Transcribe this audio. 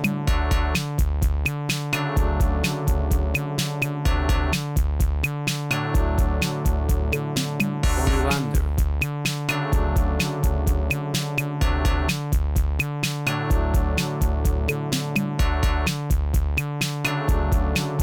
(no speech)